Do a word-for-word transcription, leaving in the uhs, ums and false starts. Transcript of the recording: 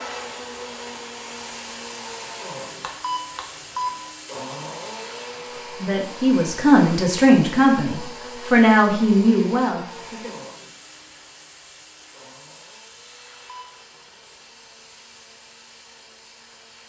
That he was come into strange company, for now he knew well his ability.